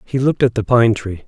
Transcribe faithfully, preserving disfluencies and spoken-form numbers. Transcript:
He looked at the pine tree.